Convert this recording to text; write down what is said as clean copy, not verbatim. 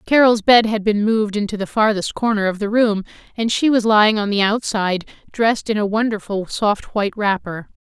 Carol's bed had been moved into the farthest corner of the room, and she was lying on the outside, dressed in a wonderful soft white wrapper.